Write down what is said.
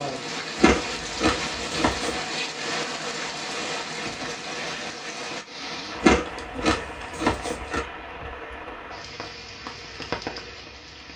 (no speech)